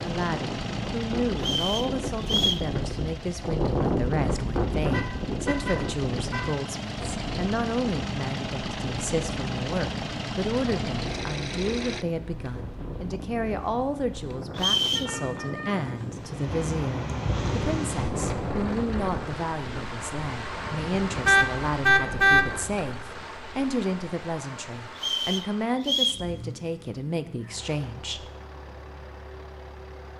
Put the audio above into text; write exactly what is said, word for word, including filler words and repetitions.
Aladdin, who knew that all the Sultan's endeavors to make this window like the rest were in vain, sent for the jewelers and goldsmiths, and not only commanded them to desist from their work, but ordered them to undo what they had begun, and to carry all their jewels back to the Sultan and to the Vizier. The princess, who knew not the value of this lamp, and the interest that Aladdin had to keep it safe, entered into the pleasantry, and commanded the slave to take it and make the exchange.